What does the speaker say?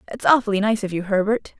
It's awfully nice of you, Herbert.